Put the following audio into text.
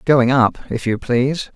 Going up, if you please.